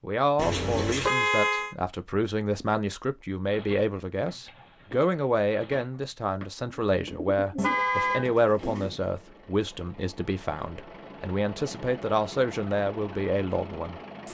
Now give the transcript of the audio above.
We are, for reasons that, after perusing this manuscript, you may be able to guess, going away again this time to Central Asia, where, if anywhere upon this earth, wisdom is to be found, and we anticipate that our sojourn there will be a long one.